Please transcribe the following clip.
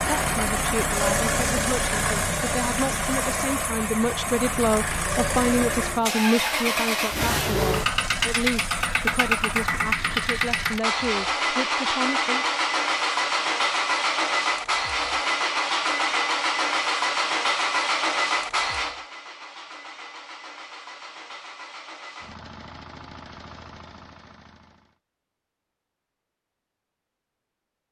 That never shoot the lad and said with much interest that there had not come at the same time the much dreaded blow of finding that his father must be a bankrupt after all. At least, the creditors Mr. Ashe to take less from their jewels, which was honestly.